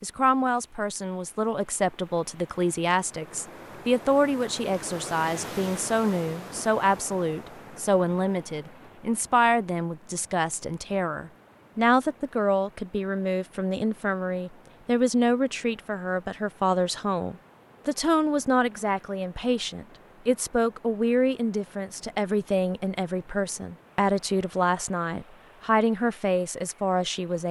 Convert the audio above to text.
As Cromwell's person was little acceptable to the ecclesiastics, the authority which he exercised, being so new, so absolute, so unlimited, inspired them with disgust and terror. Now that the girl could be removed from the infirmary, there was no retreat for her but her father's home. The tone was not exactly impatient. It spoke a weary indifference to everything and every person. Attitude of last night, hiding her face as far as she was able.